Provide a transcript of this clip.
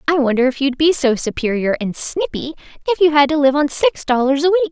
I wonder if you'd be so superior and snippy if you had to live on $6 a week.